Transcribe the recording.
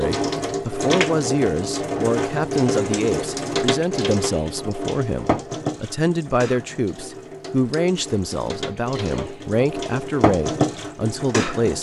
The 4 Wazirs, or captains of the apes, presented themselves before him, attended by their troops, who ranged themselves about him, rank after rank, until the place